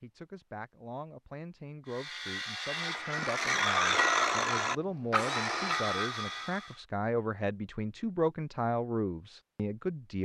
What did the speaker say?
He took us back along a Plantain Grove street and suddenly turned up an alley that was little more than 2 gutters and a crack of sky overhead between 2 broken tile roofs. A good deal